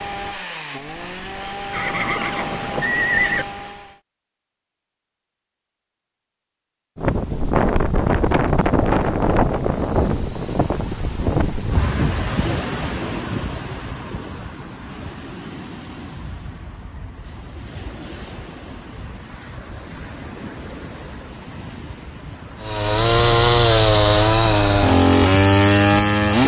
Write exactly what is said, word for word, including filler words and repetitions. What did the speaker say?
(no speech)